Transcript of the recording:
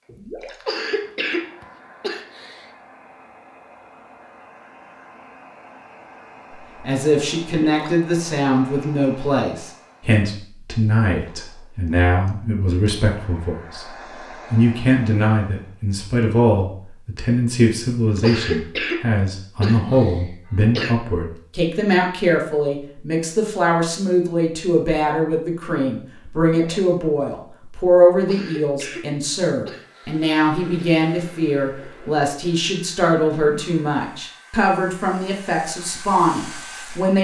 As if she connected the sound with no place. Hint, tonight. And now it was a respectful voice. And you can't deny that, in spite of all, the tendency of civilization has, on the whole, been upward. Take them out carefully. Mix the flour smoothly to a batter with the cream. Bring it to a boil. Pour over the eels and serve. And now he began to fear lest he should startle her too much, covered from the effects of spawning. When they